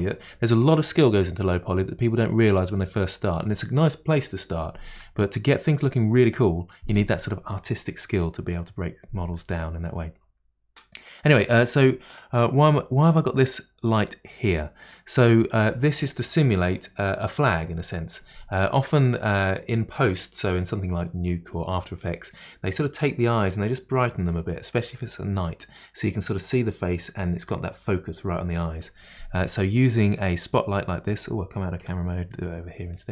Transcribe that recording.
There's a lot of skill goes into low poly that people don't realise when they first start, and it's a nice place to start, but to get things looking really cool, you need that sort of artistic skill to be able to break models down in that way. Anyway, so why have I got this light here? So this is to simulate a flag in a sense. Often in post, so in something like Nuke or After Effects, they sort of take the eyes and they just brighten them a bit, especially if it's at night. So you can sort of see the face and it's got that focus right on the eyes. So using a spotlight like this, oh, I'll come out of camera mode, do it over here instead.